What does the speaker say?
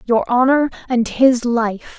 your honor and his life.